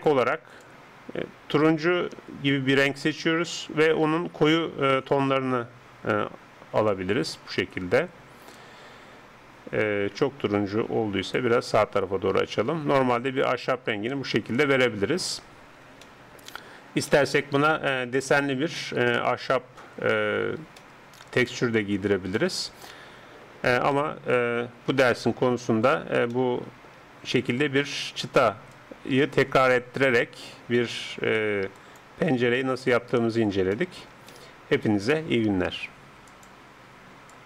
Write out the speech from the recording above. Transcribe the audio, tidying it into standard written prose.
olarak turuncu gibi bir renk seçiyoruz ve onun koyu tonlarını alabiliriz bu şekilde. Çok turuncu olduysa biraz sağ tarafa doğru açalım. Normalde bir ahşap rengini bu şekilde verebiliriz. İstersek buna desenli bir ahşap tekstür de giydirebiliriz. Ama bu dersin konusunda bu şekilde bir çıtayı tekrar ettirerek bir pencereyi nasıl yaptığımızı inceledik. Hepinize iyi günler.